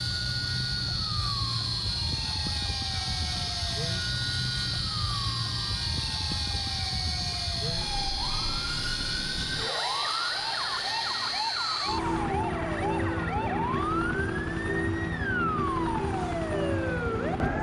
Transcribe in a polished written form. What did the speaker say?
(no speech)